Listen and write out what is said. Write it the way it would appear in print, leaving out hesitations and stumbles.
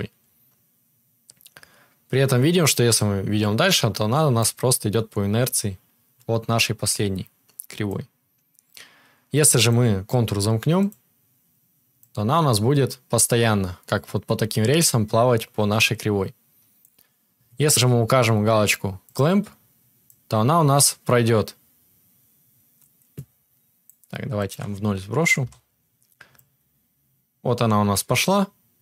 При этом видим, что если мы ведем дальше, то она у нас просто идет по инерции от нашей последней кривой. Если же мы контур замкнем, то она у нас будет постоянно, как вот по таким рельсам, плавать по нашей кривой. Если же мы укажем галочку Clamp, то она у нас пройдет. Так, давайте я в 0 сброшу. Вот она у нас пошла.